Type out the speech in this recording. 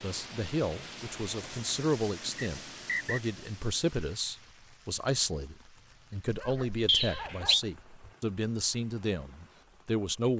The hill, which was of considerable extent, rugged and precipitous, was isolated, and could only be attacked by sea. It would have been the scene to them. There was no